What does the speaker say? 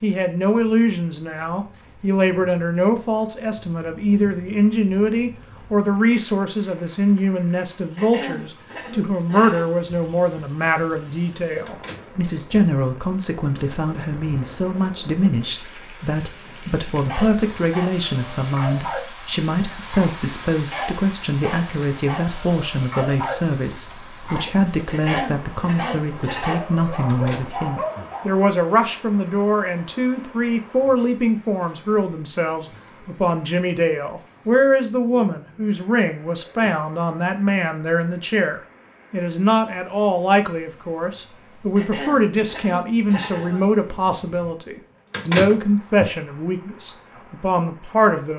He had no illusions now. He labored under no false estimate of either the ingenuity or the resources of this inhuman nest of vultures, to whom murder was no more than a matter of detail. Mrs. General consequently found her means so much diminished that, but for the perfect regulation of her mind, she might have felt disposed to question the accuracy of that portion of the late service which had declared that the commissary could take nothing away with him. There was a rush from the door, and 2, 3, 4 leaping forms hurled themselves upon Jimmie Dale. Where is the woman whose ring was found on that man there in the chair? It is not at all likely, of course, but we prefer to discount even so remote a possibility. No confession of weakness upon the part of those